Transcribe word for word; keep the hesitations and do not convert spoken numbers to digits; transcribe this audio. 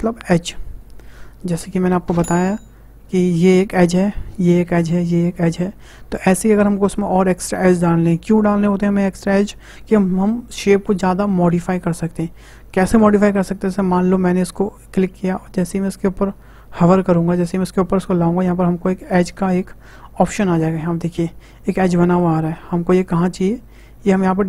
मतलब एज, जैसे कि मैंने आपको बताया कि ये एक एज है, ये एक एज है, ये एक एज है, तो ऐसे ही अगर हमको उसमें और एक्स्ट्रा एज डालने हैं, क्यों डालने होते हैं हमें एक्स्ट्रा एज, कि हम हम शेप को ज़्यादा मॉडिफाई कर सकते हैं। कैसे मॉडिफाई कर सकते हैं, जैसे मान लो मैंने इसको क्लिक किया, जैसे ही मैं इसके ऊपर हवर करूँगा, जैसे ही मैं इसके ऊपर इसको लाऊंगा, यहाँ पर हमको एक एज का एक ऑप्शन आ जाएगा। यहाँ देखिए एक एज बना हुआ आ रहा है, हमको ये कहाँ चाहिए, ये हम यहाँ पर